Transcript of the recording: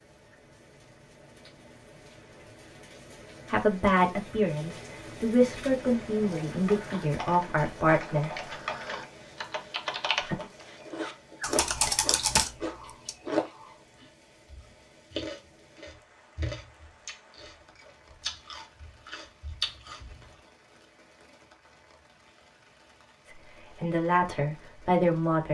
have a bad appearance to whisper continually in the ear of our partner. And the latter by their mother.